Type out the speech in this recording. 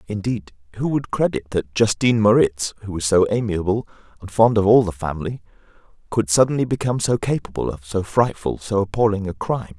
Indeed, who would credit that Justine Moritz, who was so amiable and fond of all the family, could suddenly become so capable of so frightful, so appalling a crime?